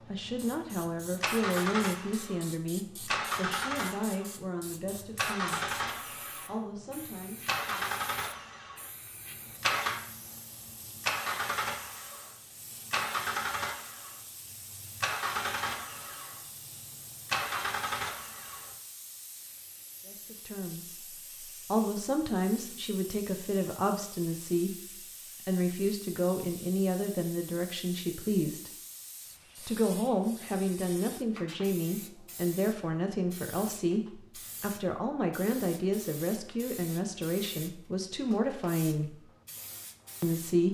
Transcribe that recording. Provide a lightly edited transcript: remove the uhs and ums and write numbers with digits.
I should not, however, feel alone with Missy under me, for she and I were on the best of terms, although sometimes... she would take a fit of obstinacy and refuse to go in any other than the direction she pleased. To go home, having done nothing for Jamie, and therefore nothing for Elsie, after all my grand ideas of rescue and restoration, was too mortifying. In the sea,